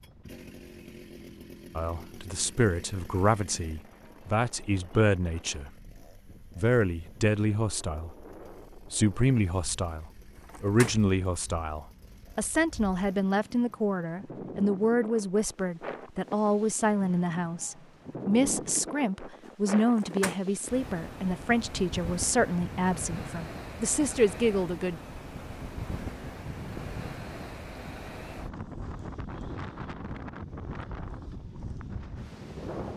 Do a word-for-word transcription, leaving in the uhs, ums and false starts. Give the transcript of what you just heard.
To the spirit of gravity, that is bird nature. Verily deadly hostile, supremely hostile, originally hostile. A sentinel had been left in the corridor, and the word was whispered that all was silent in the house. Miss Scrimp was known to be a heavy sleeper, and the French teacher was certainly absent from it. The sisters giggled a good